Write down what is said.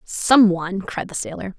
"Someone!" cried the sailor.